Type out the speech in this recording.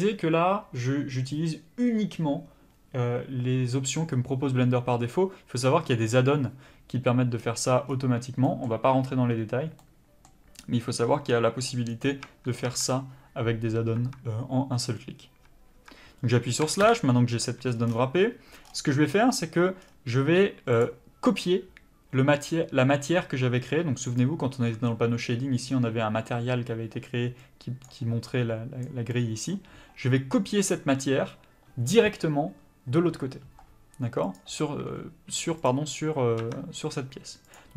que là, j'utilise uniquement les options que me propose Blender par défaut. Il faut savoir qu'il y a des add-ons qui permettent de faire ça automatiquement. On ne va pas rentrer dans les détails, mais il faut savoir qu'il y a la possibilité de faire ça avec des add-ons en un seul clic. Donc j'appuie sur slash, maintenant que j'ai cette pièce d'unwrappé. Ce que je vais faire, c'est que je vais copier la matière que j'avais créée. Donc souvenez-vous, quand on était dans le panneau shading, ici on avait un matériel qui avait été créé qui montrait la grille ici. Je vais copier cette matière directement de l'autre côté, d'accord, sur cette pièce.